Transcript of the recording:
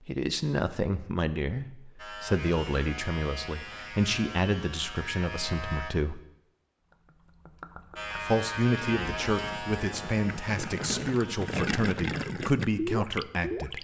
"It is nothing, my dear," said the old lady tremulously; and she added the description of a symptom or two. False unity of the church, with its fantastic spiritual fraternity, could be counteracted.